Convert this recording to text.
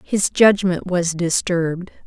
His judgment was disturbed.